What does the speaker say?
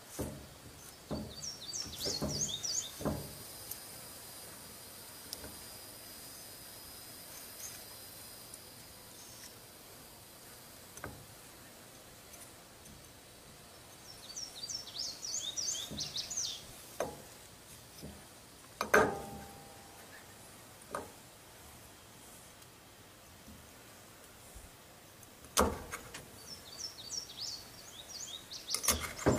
(no speech)